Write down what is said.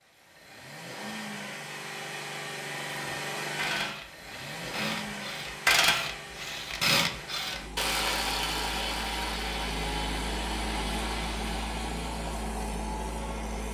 (no speech)